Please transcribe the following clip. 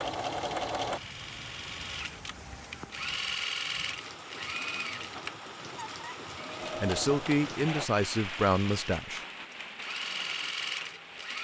and a silky, indecisive brown mustache.